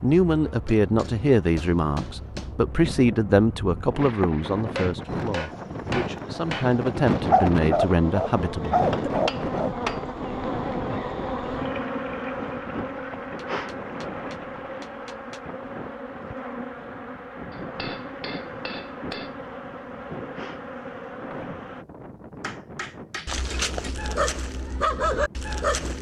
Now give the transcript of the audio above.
Newman appeared not to hear these remarks, but preceded them to a couple of rooms on the first floor, which some kind of attempt had been made to render habitable.